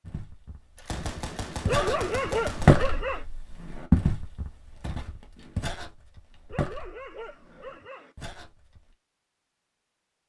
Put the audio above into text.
(no speech)